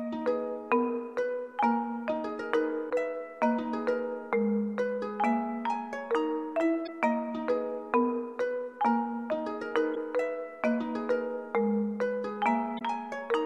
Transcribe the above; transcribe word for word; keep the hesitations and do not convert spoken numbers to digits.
(no speech)